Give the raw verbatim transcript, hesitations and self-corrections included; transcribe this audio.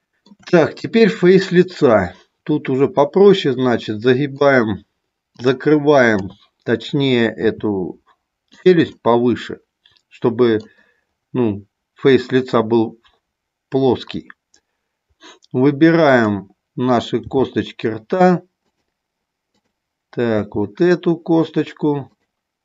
Так, теперь фейс лица. Тут уже попроще, значит, загибаем, закрываем, точнее, эту челюсть повыше, чтобы, ну, фейс лица был плоский. Выбираем наши косточки рта. Так, вот эту косточку.